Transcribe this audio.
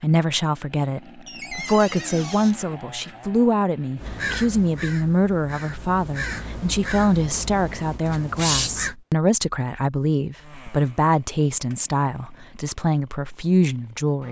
I never shall forget it. Before I could say one syllable, she flew out at me, accusing me of being the murderer of her father, and she fell into hysterics out there on the grass. An aristocrat, I believe, but of bad taste and style, displaying a profusion of jewelry.